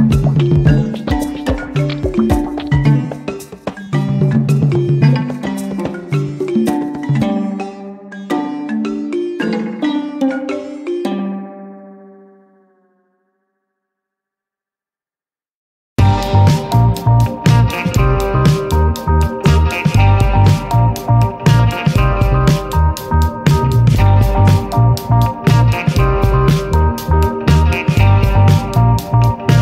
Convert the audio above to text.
(no speech)